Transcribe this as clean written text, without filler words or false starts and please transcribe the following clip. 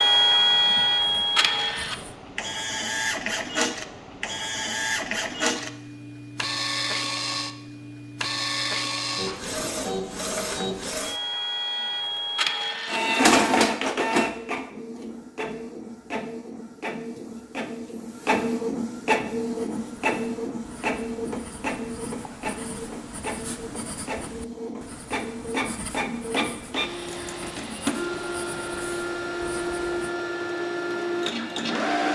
(no speech)